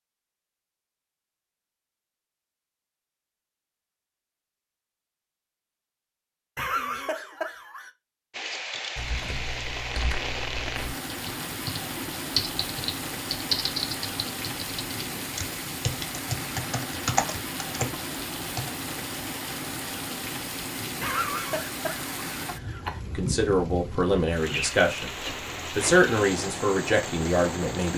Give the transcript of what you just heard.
Considerable preliminary discussion, but certain reasons for rejecting the argument may be